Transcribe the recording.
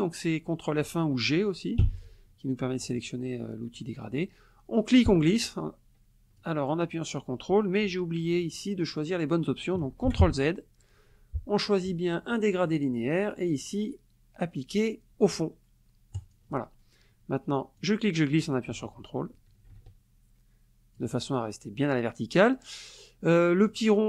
Donc c'est CTRL F1 ou G aussi, qui nous permet de sélectionner l'outil dégradé. On clique, on glisse, alors en appuyant sur CTRL, mais j'ai oublié ici de choisir les bonnes options, donc CTRL Z, on choisit bien un dégradé linéaire, et ici, appliquer au fond. Voilà. Maintenant, je clique, je glisse en appuyant sur CTRL, de façon à rester bien à la verticale. Le petit rond